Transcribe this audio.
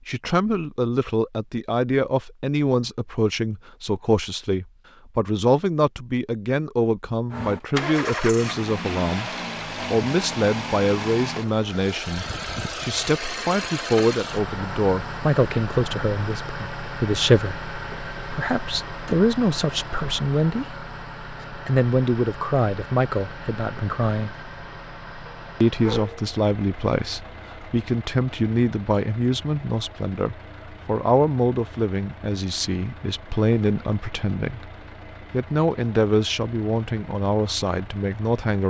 She trembled a little at the idea of anyone's approaching so cautiously, but resolving not to be again overcome by trivial appearances of alarm, or misled by a raised imagination, she stepped quietly forward and opened the door. Michael came close to her and whispered, with a shiver, "Perhaps there is no such person, Wendy." And then Wendy would have cried if Michael had not been crying. The deities of this lively place, we can tempt you neither by amusement nor splendor, for our mode of living, as ye see, is plain and unpretending. Yet no endeavours shall be wanting on our side to make Northanger